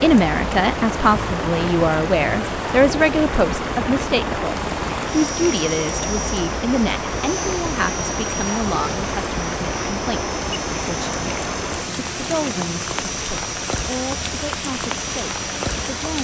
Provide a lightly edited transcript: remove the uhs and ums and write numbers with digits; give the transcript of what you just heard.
In America, as possibly you are aware, there is a regular post of Mistake Clerk, whose duty it is to receive in the net anything that happens to be coming along when customers make complaints, which, it's the dolls in this chest of drawers. They're extra great classic steaks, the drawing